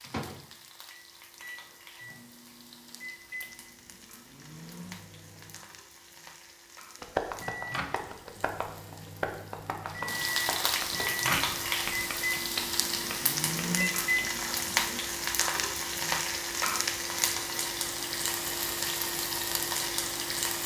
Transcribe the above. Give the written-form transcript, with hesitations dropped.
(no speech)